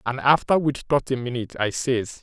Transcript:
And after with 30 minutes, I says,